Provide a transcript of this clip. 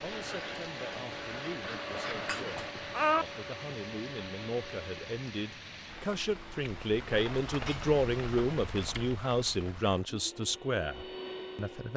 On a September afternoon at the Savoy, after the honeymoon in Menorca had ended, Cushat Trinkley came into the drawing-room of his new house in Grantchester Square. Nothing of